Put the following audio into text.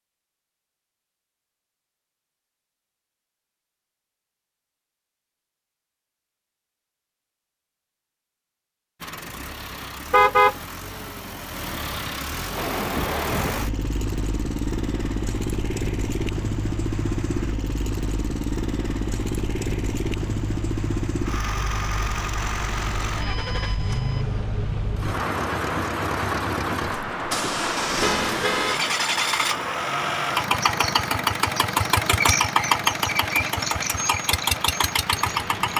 (no speech)